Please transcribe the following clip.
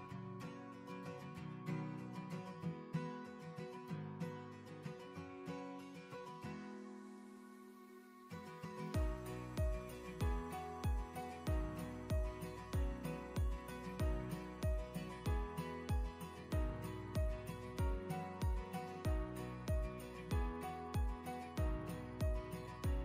(no speech)